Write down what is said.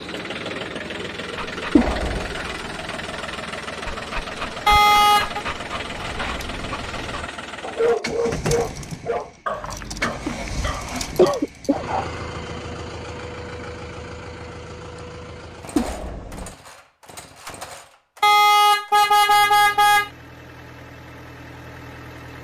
(no speech)